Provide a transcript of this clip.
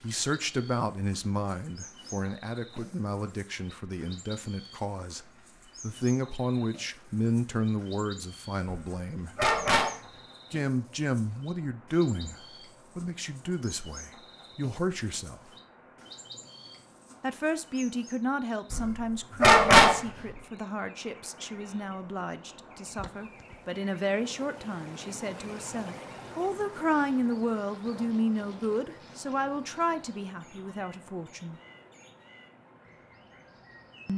He searched about in his mind for an adequate malediction for the indefinite cause, the thing upon which men turn the words of final blame. Jim, what are you doing? What makes you do this way? You'll hurt yourself. At first, Beauty could not help sometimes crying in secret for the hardships she was now obliged to suffer. But in a very short time she said to herself, "All the crying in the world will do me no good, so I will try to be happy without a fortune."